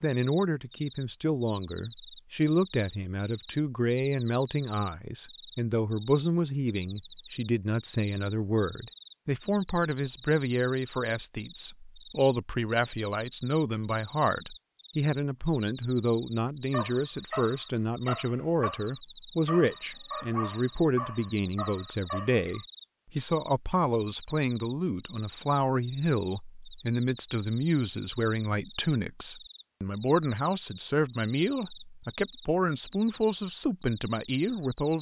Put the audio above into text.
Then, in order to keep him still longer, she looked at him out of 2 grey and melting eyes, and though her bosom was heaving, she did not say another word. They form part of his breviary for aesthetes. All the pre-Raphaelites know them by heart. He had an opponent who, though not dangerous at first and not much of an orator, was rich, and was reported to be gaining votes every day. He saw Apollos playing the lute on a flowery hill, in the midst of the Muses wearing light tunics. When my boarding house had served my meal, I kept pouring spoonfuls of soup into my ear with all